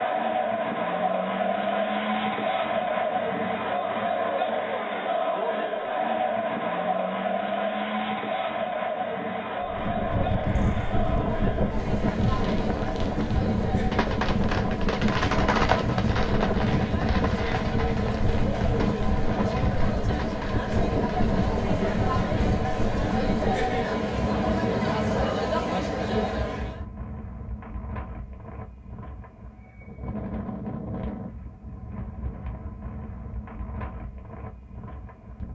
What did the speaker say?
(no speech)